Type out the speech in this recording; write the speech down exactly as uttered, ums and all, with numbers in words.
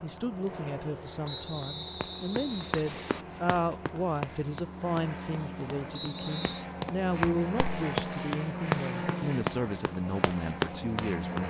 He stood looking at her for some time, and then he said, "Ah, wife, it is a fine thing for thee to be king. Now we will not wish to be anything more." I've been in the service of the nobleman for two years, when